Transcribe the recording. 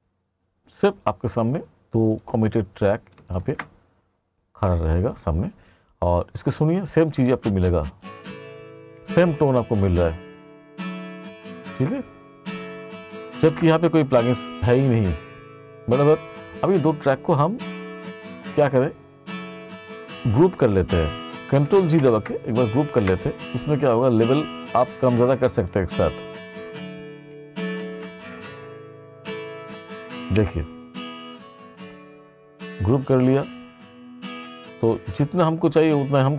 सिर्फ आपके सामने 2 कमिटेड ट्रैक यहाँ पे खड़ा रहेगा सामने। और इसके सुनिए, सेम चीज़ आपको मिलेगा, सेम टोन आपको मिल रहा है, ठीक है, जबकि यहाँ पे कोई प्लगइन्स है ही नहीं। मतलब अब ये 2 ट्रैक को हम क्या करें, ग्रुप कर लेते हैं। Ctrl G दबा के एक बार ग्रुप कर लेते हैं। उसमें क्या होगा, लेवल आप कम ज़्यादा कर सकते हैं एक साथ। देखिए ग्रुप कर लिया, तो जितना हमको चाहिए उतना हम